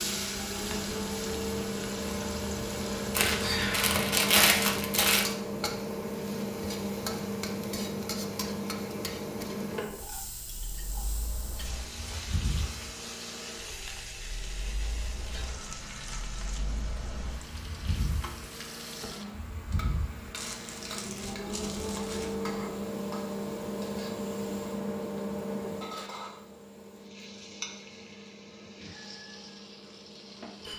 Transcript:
(no speech)